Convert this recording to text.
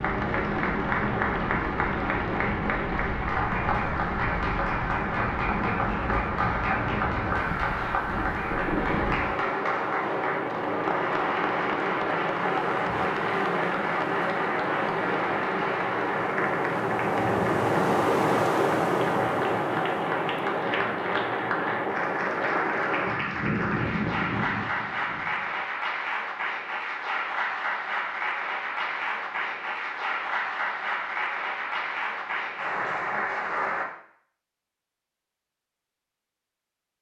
(no speech)